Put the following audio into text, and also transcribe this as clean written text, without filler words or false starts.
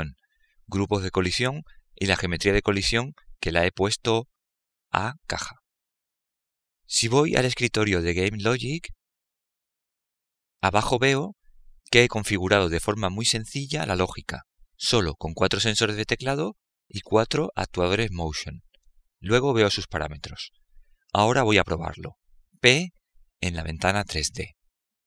grupos de colisión y la geometría de colisión que la he puesto a caja. Si voy al escritorio de GameLogic, abajo veo que he configurado de forma muy sencilla la lógica, solo con 4 sensores de teclado y 4 actuadores motion. Luego veo sus parámetros. Ahora voy a probarlo. P en la ventana 3D.